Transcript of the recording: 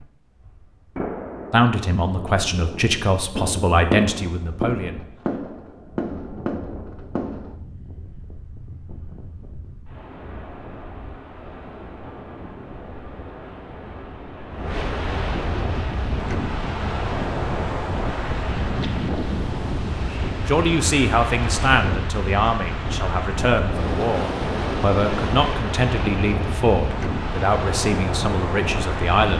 Founded him on the question of Chichikov's possible identity with Napoleon. Surely you see how things stand until the army shall have returned from the war. However, could not contentedly leave the fort without receiving some of the riches of the island.